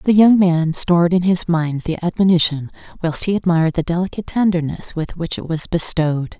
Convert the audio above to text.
The young man stored in his mind the admonition, whilst he admired the delicate tenderness with which it was bestowed.